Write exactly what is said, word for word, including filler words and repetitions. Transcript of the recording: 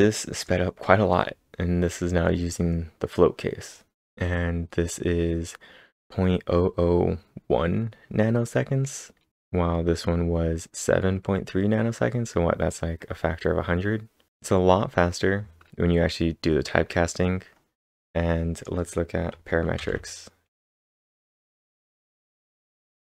This is sped up quite a lot, and this is now using the float case, and this is zero point zero zero one nanoseconds, while this one was seven point three nanoseconds. So what, that's like a factor of one hundred. It's a lot faster when you actually do the typecasting. And let's look at parametrics.